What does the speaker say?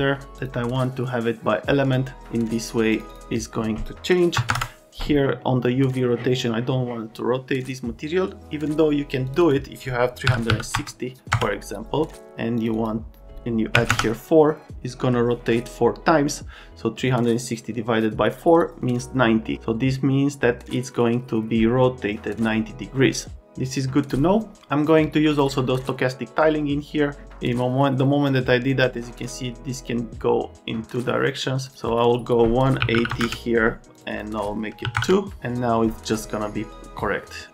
that I want to have it by element in this way is going to change. Here on the UV rotation, I don't want to rotate this material, even though you can do it if you have 360, for example, and you add here 4, it's gonna rotate 4 times. So 360 divided by 4 means 90. So this means that it's going to be rotated 90 degrees. This is good to know. I'm going to use also the stochastic tiling in here. The moment that I did that, as you can see, this can go in 2 directions. So I will go 180 here and I'll make it 2. And now it's just gonna be correct.